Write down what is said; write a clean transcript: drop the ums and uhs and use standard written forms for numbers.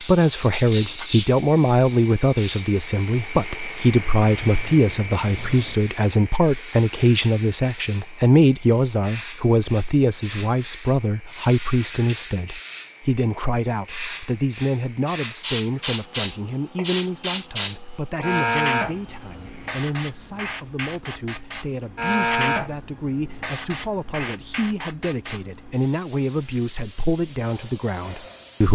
But as for Herod, he dealt more mildly with others of the assembly, but he deprived Matthias of the high priesthood, as in part an occasion of this action, and made Joazar, who was Matthias' wife's brother, high priest in his stead. He then cried out that these men had not abstained from affronting him even in his lifetime, but that in the very daytime, and in the sight of the multitude, they had abused him to that degree as to fall upon what he had dedicated, and in that way of abuse had pulled it down to the ground.